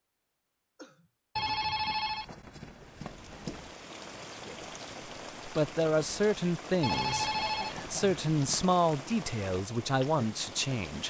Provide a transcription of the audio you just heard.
But there are certain things, certain small details which I want to change.